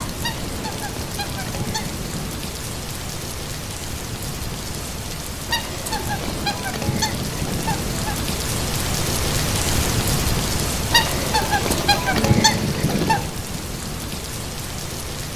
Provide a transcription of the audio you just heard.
(no speech)